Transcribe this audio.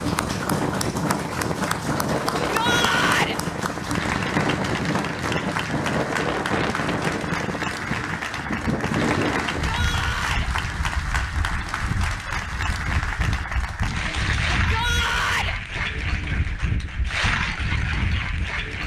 (no speech)